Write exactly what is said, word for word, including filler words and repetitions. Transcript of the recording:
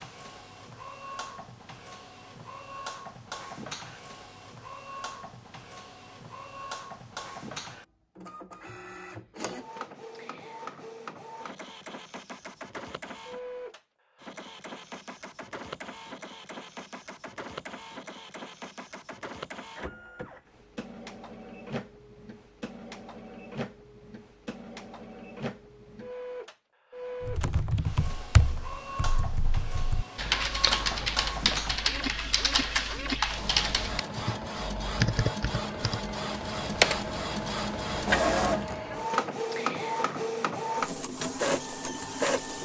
(no speech)